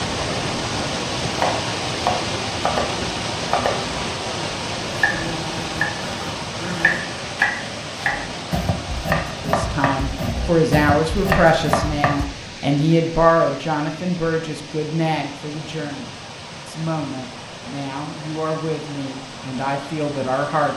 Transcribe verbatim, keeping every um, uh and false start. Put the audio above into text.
This time, for his hours were precious now, and he had borrowed Jonathan Burge's good nag for the journey. This moment, now you are with me, and I feel that our hearts